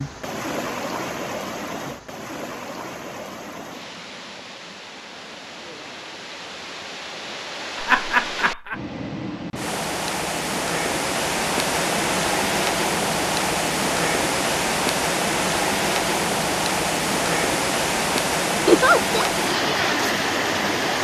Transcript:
(no speech)